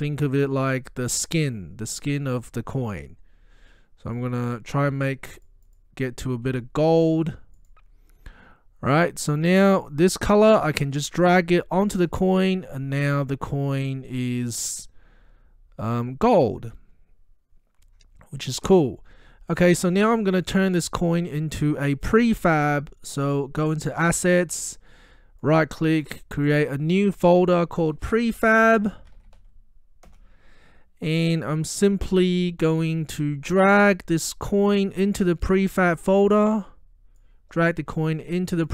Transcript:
Think of it like the skin of the coin. So I'm gonna try and get to a bit of gold. Alright, so now this color, I can just drag it onto the coin, and now the coin is gold, which is cool. Okay, so now I'm gonna turn this coin into a prefab. So go into assets, right click, create a new folder called prefab, and I'm simply going to drag this coin into the prefab folder. Drag the coin into the